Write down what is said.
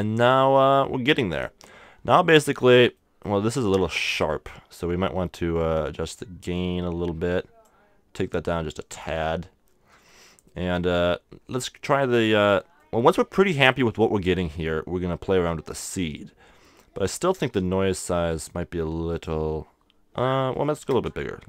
And now we're getting there. Now basically, well, this is a little sharp, so we might want to adjust the gain a little bit. Take that down just a tad. And let's try the... well, once we're pretty happy with what we're getting here, we're going to play around with the seed. But I still think the noise size might be a little... well, let's go a little bit bigger.